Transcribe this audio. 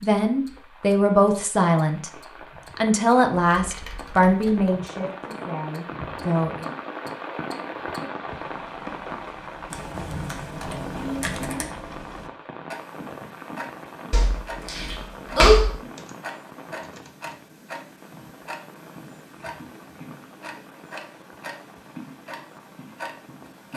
Then they were both silent, until at last Barnaby made shift to say, "Go."